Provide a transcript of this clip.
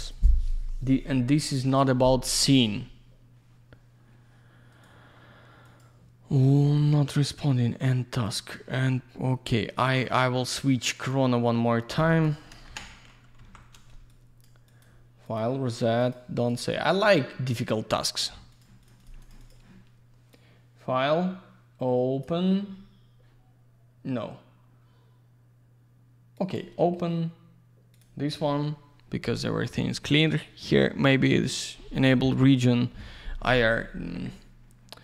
And this is not about seeing. Not responding. End task. And okay, I will switch Corona one more time. File reset. Don't say. I like difficult tasks. File. Open. No. Okay, open this one because everything is clear. Here maybe it's enable region IR